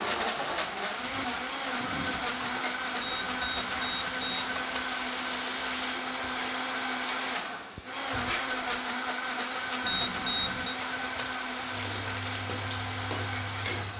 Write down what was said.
(no speech)